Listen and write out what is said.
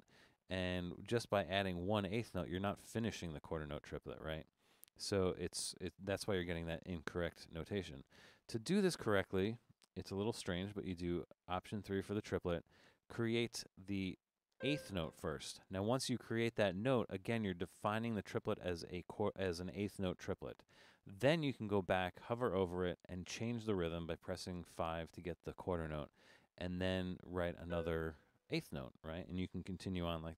And just by adding 1/8 note, you're not finishing the quarter note triplet, right? So that's why you're getting that incorrect notation. To do this correctly, it's a little strange, but you do option 3 for the triplet. Create the 8th note first. Now, once you create that note, again, you're defining the triplet as an 8th note triplet. Then you can go back, hover over it, and change the rhythm by pressing 5 to get the quarter note, and then write another 8th note, right? And you can continue on like